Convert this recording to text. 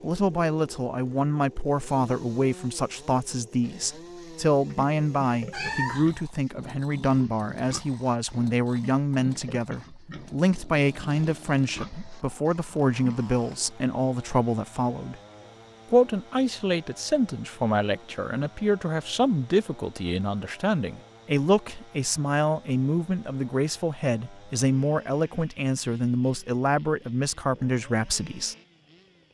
Little by little I won my poor father away from such thoughts as these, till by and by he grew to think of Henry Dunbar as he was when they were young men together, linked by a kind of friendship before the forging of the bills and all the trouble that followed. Quote an isolated sentence from my lecture and appear to have some difficulty in understanding. A look, a smile, a movement of the graceful head is a more eloquent answer than the most elaborate of Miss Carpenter's rhapsodies.